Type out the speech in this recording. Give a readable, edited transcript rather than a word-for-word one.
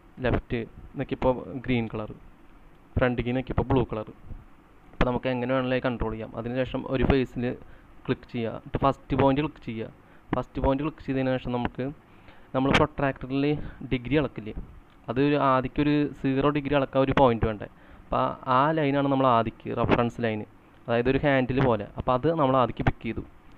Left നോക്കിയപ്പോൾ green colour, ഫ്രണ്ടിലേക്ക് നോക്കിയപ്പോൾ ബ്ലൂ കളർ. അപ്പോൾ നമുക്ക് എങ്ങനെ വേണമെങ്കിലും കൺട്രോൾ ചെയ്യാം. അതിനുശേഷം ഒരു ഫേസിൽ ക്ലിക്ക് ചെയ്യുക, ഫസ്റ്റ് പോയിന്റ് ക്ലിക്ക് ചെയ്യുക. ഫസ്റ്റ് പോയിന്റ് ക്ലിക്ക് ചെയ്തതിന് ശേഷം നമ്മൾ പ്രൊട്രാക്ടറിൽ ഡിഗ്രി അളക്കില്ലേ, അത് ആദ്യം ഒരു 0 ഡിഗ്രി അളക്കാൻ ഒരു പോയിന്റ് വേണ്ടേ. അപ്പോൾ ആ ലൈനാണ് നമ്മൾ ആദ്യം റെഫറൻസ് ലൈന്, അതായത് ഒരു ഹാൻഡിൽ പോലെ. അപ്പോൾ അത് നമ്മൾ ആദ്യം പിക്ക് ചെയ്തു.